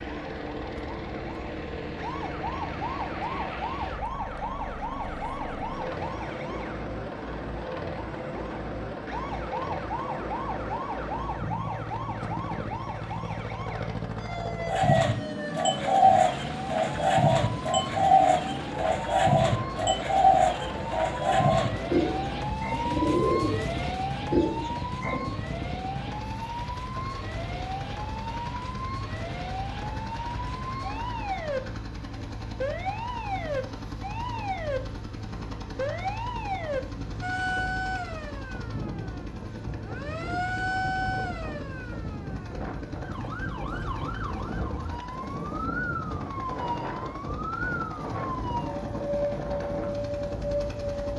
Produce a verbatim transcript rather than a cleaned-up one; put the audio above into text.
(no speech)